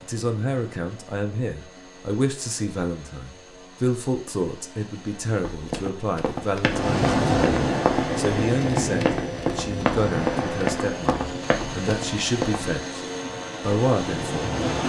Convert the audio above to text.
It is on her account I am here. I wish to see Valentine. Villefort thought it would be terrible to reply that Valentine was not, so he only said that she had gone out with her stepmother, and that she should be fetched. Au revoir, therefore.